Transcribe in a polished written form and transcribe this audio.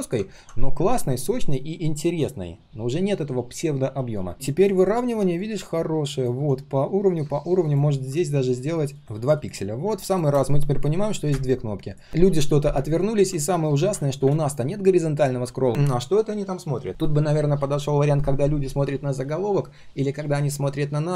но классной, сочной и интересной. Но уже нет этого псевдообъема. Теперь выравнивание, видишь, хорошее. Вот, по уровню, может здесь даже сделать в 2 пикселя. Вот, в самый раз мы теперь понимаем, что есть 2 кнопки. Люди что-то отвернулись, и самое ужасное, что у нас-то нет горизонтального скролла. А что это они там смотрят? Тут бы, наверное, подошел вариант, когда люди смотрят на заголовок, или когда они смотрят на нас.